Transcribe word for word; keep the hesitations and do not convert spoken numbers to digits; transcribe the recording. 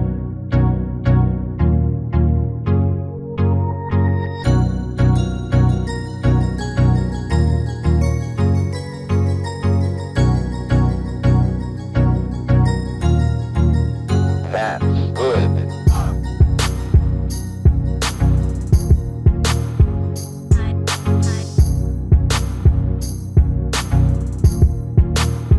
(no speech)